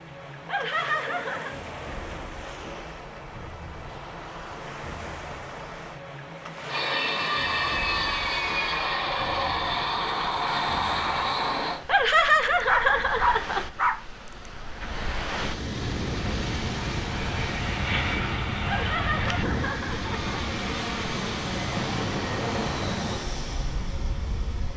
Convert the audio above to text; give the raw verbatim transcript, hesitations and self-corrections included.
(no speech)